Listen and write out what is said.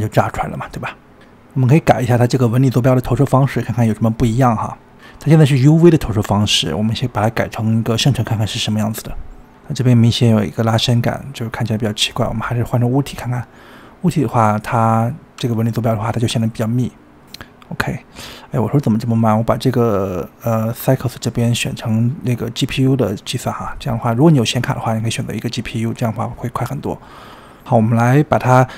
就炸出来了嘛，对吧？我们可以改一下它这个纹理坐标的投射方式，看看有什么不一样哈。它现在是 UV 的投射方式，我们先把它改成一个生成，看看是什么样子的。它这边明显有一个拉伸感，就看起来比较奇怪。我们还是换成物体看看。物体的话，它这个纹理坐标的话，它就显得比较密。OK， 哎，我说怎么这么慢？我把这个Cycles 这边选成那个 GPU 的计算哈，这样的话，如果你有显卡的话，你可以选择一个 GPU， 这样的话会快很多。好，我们来把它